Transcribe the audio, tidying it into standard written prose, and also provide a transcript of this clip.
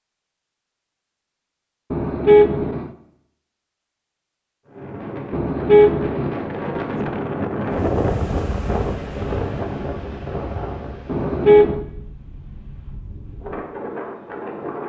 (no speech)